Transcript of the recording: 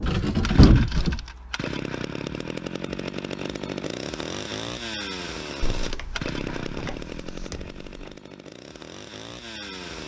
(no speech)